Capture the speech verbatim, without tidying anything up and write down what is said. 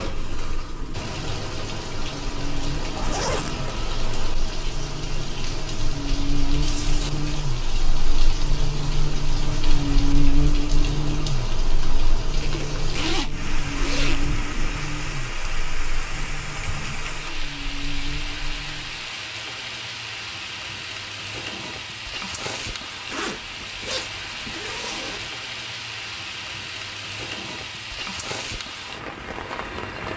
(no speech)